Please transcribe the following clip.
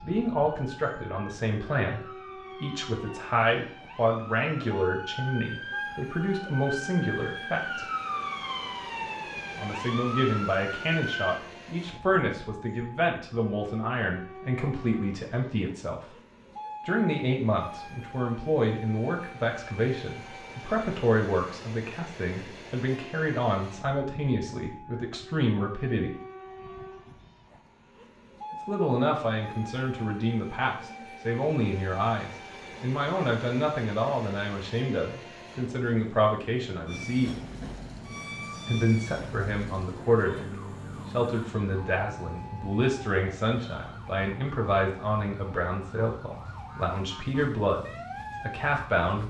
being all constructed on the same plan, each with its high quadrangular chimney, they produced a most singular effect. On the signal given by a cannon shot, each furnace was to give vent to the molten iron and completely to empty itself. During the 8 months which were employed in the work of excavation, the preparatory works of the casting had been carried on simultaneously with extreme rapidity. It's little enough I am concerned to redeem the past, save only in your eyes. In my own I've done nothing at all that I am ashamed of, considering the provocation I received. Had been set for him on the quarter-deck, sheltered from the dazzling, blistering sunshine by an improvised awning of brown sailcloth, lounged Peter Blood, a calf-bound,